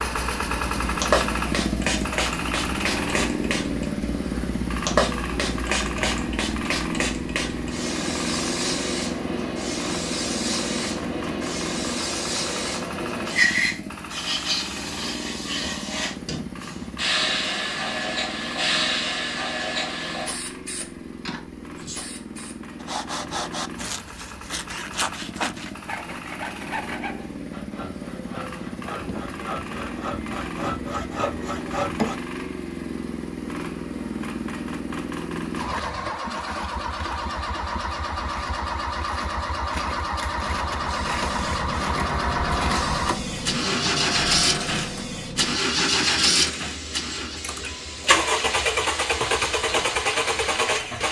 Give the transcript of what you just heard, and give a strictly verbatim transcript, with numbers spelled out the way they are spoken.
(no speech)